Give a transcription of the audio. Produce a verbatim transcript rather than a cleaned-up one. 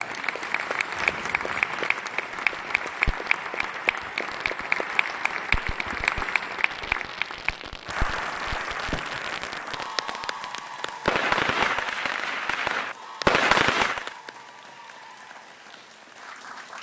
(no speech)